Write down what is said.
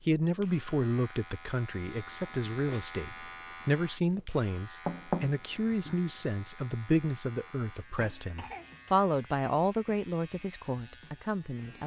He had never before looked at the country except as real estate, never seen the plains, and a curious new sense of the bigness of the earth oppressed him. Followed by all the great lords of his court, accompanied